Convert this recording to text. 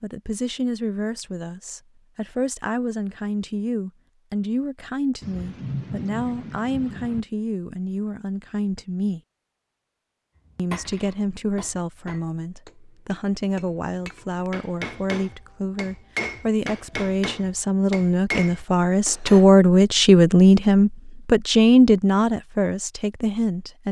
but the position is reversed with us. At first I was unkind to you, and you were kind to me, but now I am kind to you, and you are unkind to me. Seems to get him to herself for a moment. The hunting of a wild flower or a four-leaved clover, or the exploration of some little nook in the forest toward which she would lead him. But Jane did not at first take the hint, and